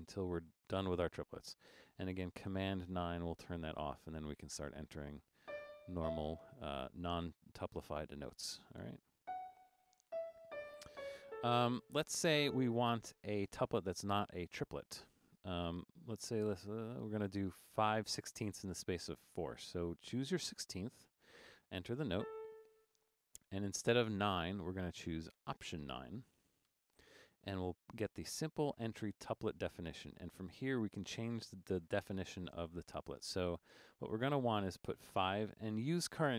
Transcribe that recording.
until we're done with our triplets. And again, Command 9 will turn that off, and then we can start entering normal non-tuplified notes. All right. Let's say we want a tuplet that's not a triplet. Let's say we're going to do 5/16 in the space of 4. So choose your 16th, enter the note, and instead of 9, we're going to choose option 9. And we'll get the simple entry tuplet definition. And from here, we can change the definition of the tuplet. So what we're going to want is put 5 and use current